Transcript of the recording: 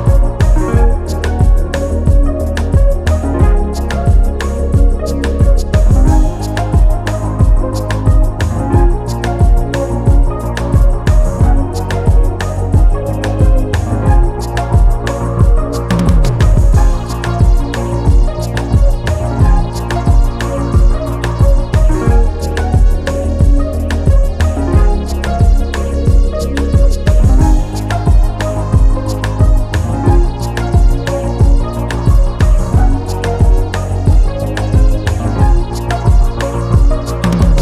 (no speech)